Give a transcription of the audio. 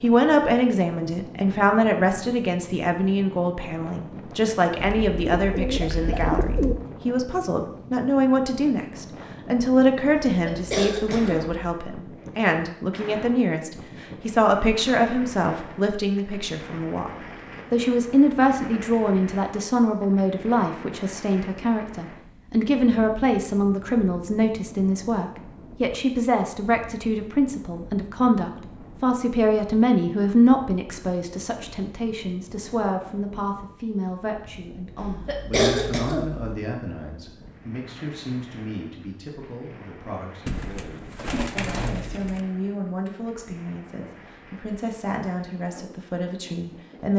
He went up and examined it, and found that it rested against the ebony and gold paneling, just like any of the other pictures in the gallery. He was puzzled, not knowing what to do next, until it occurred to him to see if the windows would help him. And, looking at the nearest, he saw a picture of himself lifting the picture from the wall. Though she was inadvertently drawn into that dishonourable mode of life which has stained her character, and given her a place among the criminals noticed in this work, yet she possessed a rectitude of principle and of conduct far superior to many who have not been exposed to such temptations to swerve from the path of female virtue and honour. But in the phenomena of the Apennines, mixture seems to me to be typical of the products of the world. Followed by so many new and wonderful experiences, the princess sat down to rest at the foot of a tree, and